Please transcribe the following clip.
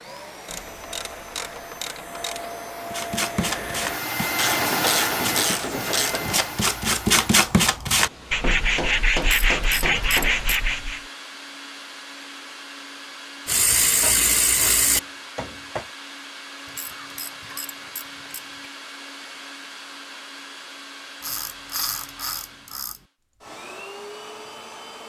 (no speech)